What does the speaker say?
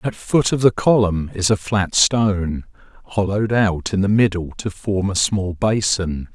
At foot of the column is a flat stone, hollowed out in the middle to form a small basin.